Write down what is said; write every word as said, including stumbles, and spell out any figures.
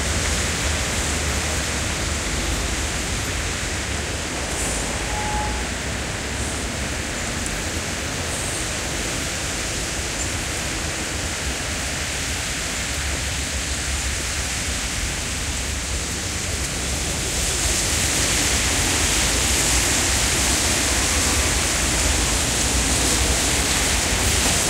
(no speech)